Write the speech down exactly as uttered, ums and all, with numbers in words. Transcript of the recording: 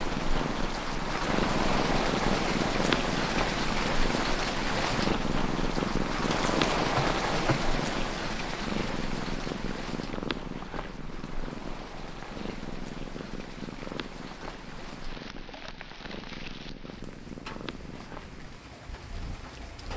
(no speech)